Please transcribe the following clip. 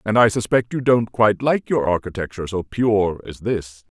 and I suspect you don't quite like your architecture so pure as this.